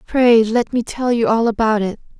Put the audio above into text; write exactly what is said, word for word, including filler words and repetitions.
Pray let me tell you all about it.